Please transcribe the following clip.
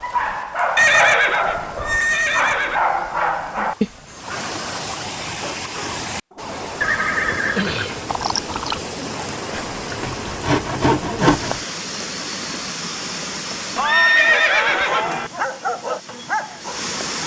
(no speech)